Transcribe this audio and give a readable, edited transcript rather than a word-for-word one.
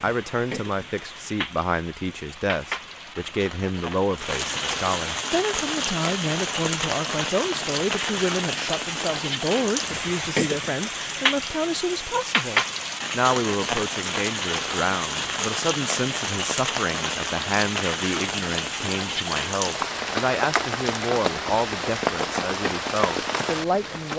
I returned to my fixed seat behind the teacher's desk, which gave him the lower place of a scholar. Then had come the time when, according to Arkwright's own story, the two women had shut themselves indoors, refused to see their friends, and left town as soon as possible. Now we were approaching dangerous ground, but a sudden sense of his suffering at the hands of the ignorant came to my help, and I asked to hear more with all the deference I really felt. The light and